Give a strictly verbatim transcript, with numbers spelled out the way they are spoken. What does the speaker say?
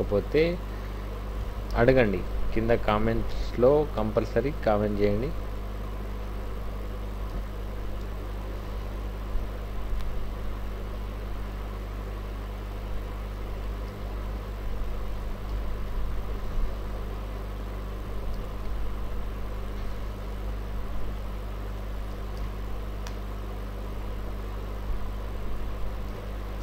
లేకపోతే అడగండి, కింద కామెంట్స్లో కంపల్సరీ కామెంట్ చేయండి.